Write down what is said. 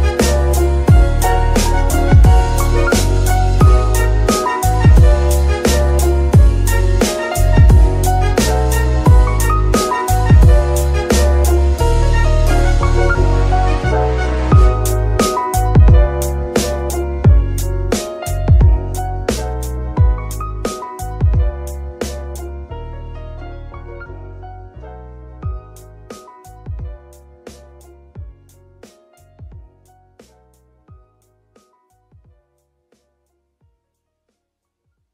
(no speech)